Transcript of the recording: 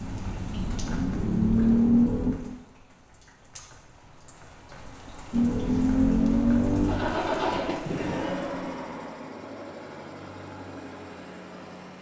(no speech)